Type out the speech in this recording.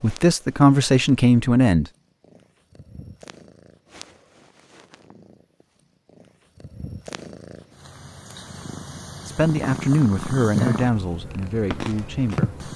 With this, the conversation came to an end. Spend the afternoon with her and her damsels in a very cool chamber.